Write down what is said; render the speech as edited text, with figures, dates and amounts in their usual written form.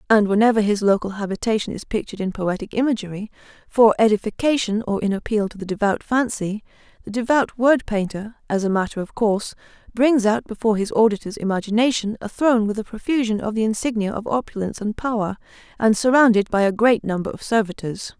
and whenever his local habitation is pictured in poetic imagery, for edification or in appeal to the devout fancy, the devout word-painter, as a matter of course, brings out before his auditor's imagination a throne with a profusion of the insignia of opulence and power, and surrounded by a great number of servitors.